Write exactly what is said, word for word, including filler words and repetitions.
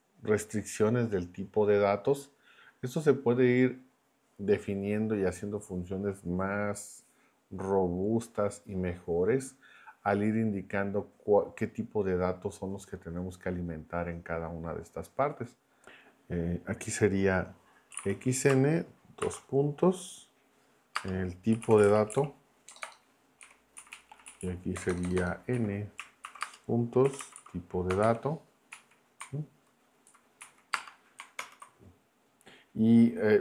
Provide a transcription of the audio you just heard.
restricciones del tipo de datos. Esto se puede ir definiendo y haciendo funciones más robustas y mejores al ir indicando qué tipo de datos son los que tenemos que alimentar en cada una de estas partes. Eh, aquí sería xn, dos puntos, el tipo de dato, y aquí sería n puntos, tipo de dato. Y eh,